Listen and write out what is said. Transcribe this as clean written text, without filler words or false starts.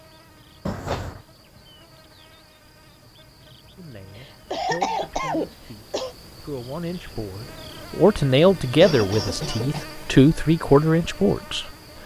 To a 1-inch board, or to nail together with his teeth 2 3/4-inch boards.